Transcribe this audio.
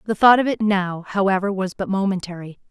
The thought of it now, however, was but momentary.